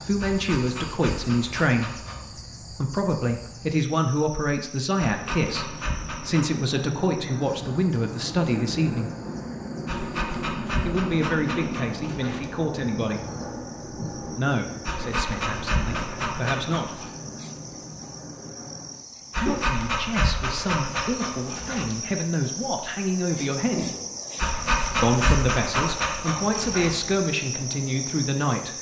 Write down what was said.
Fu Manchu as dacoits in his train, and probably it is one who operates the Zayat Kiss, since it was a dacoit who watched the window of the study this evening. It wouldn't be a very big case even if he caught anybody. No, said Smith absently. Perhaps not. Not till you jest with some awful thing, heaven knows what, hanging over your head. Gone from the vessels, and quite severe skirmishing continued through the night.